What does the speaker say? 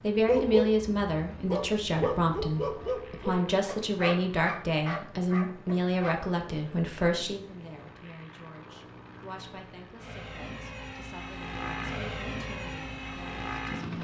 They buried Amelia's mother in the churchyard at Brompton, upon just such a rainy, dark day as Amelia recollected when first she had been there with Mary George, watched by thankless sick beds to suffer the last week of eternity almost to see her